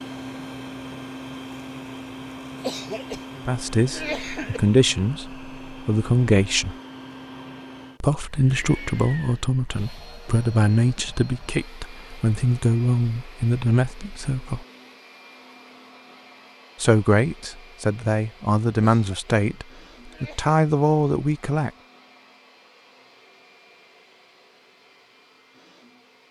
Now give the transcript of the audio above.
Past is the conditions of the congregation. Oft indestructible automaton, bred by nature to be kicked when things go wrong in the domestic circle. So great, said they, are the demands of state, the tithe of all that we collect.